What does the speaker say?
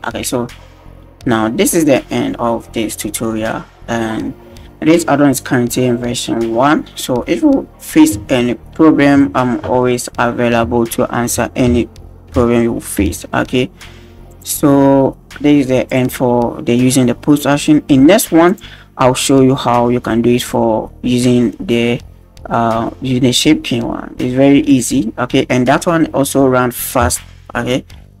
Okay, so now this is the end of this tutorial, and this add-on is currently in version 1. So if you face any problem, I'm always available to answer any problem you face. Okay, so this is the end for the using the post action. In next one, I'll show you how you can do it for using the shaping one. It's very easy. Okay, and that one also runs fast. Okay,